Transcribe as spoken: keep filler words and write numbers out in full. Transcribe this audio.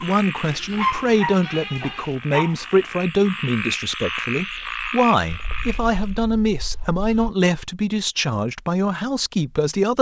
one question, and pray don't let me be called names for it, for I don't mean disrespectfully. Why, if I have done amiss, am I not left to be discharged by your housekeeper as the other